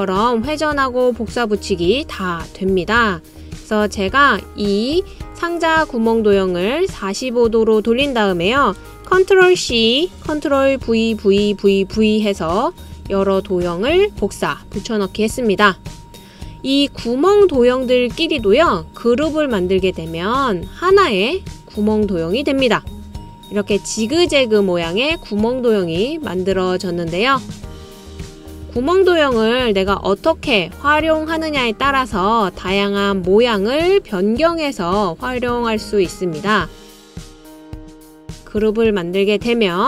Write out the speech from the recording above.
그럼 회전하고 복사 붙이기 다 됩니다. 그래서 제가 이 상자 구멍 도형을 45도로 돌린 다음에요. 컨트롤 C, 컨트롤 V 해서 여러 도형을 복사 붙여넣기 했습니다. 이 구멍 도형들끼리도요, 그룹을 만들게 되면 하나의 구멍 도형이 됩니다. 이렇게 지그재그 모양의 구멍 도형이 만들어졌는데요. 구멍 도형을 내가 어떻게 활용하느냐에 따라서 다양한 모양을 변경해서 활용할 수 있습니다. 그룹을 만들게 되면